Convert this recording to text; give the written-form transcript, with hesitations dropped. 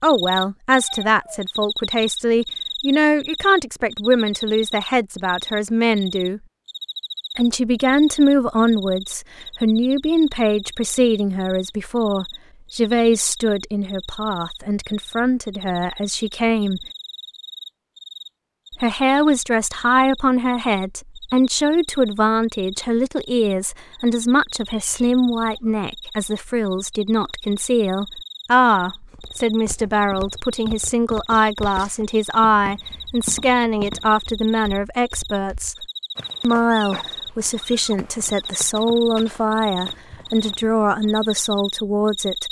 "Oh well, as to that," said Folkwood hastily, "you know, you can't expect women to lose their heads about her as men do." And she began to move onwards, her Nubian page preceding her as before. Gervaise stood in her path and confronted her as she came. Her hair was dressed high upon her head, and showed to advantage her little ears and as much of her slim white neck as the frills did not conceal. "Ah," said Mr. Barold, putting his single eyeglass into his eye and scanning it after the manner of experts. A smile was sufficient to set the soul on fire and to draw another soul towards it,